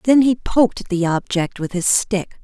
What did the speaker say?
Then he poked at the object with his stick.